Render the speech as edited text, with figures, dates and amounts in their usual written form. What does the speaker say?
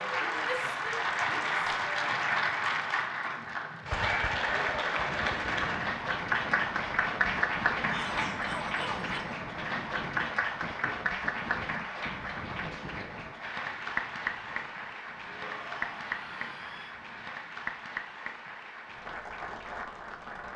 (no speech)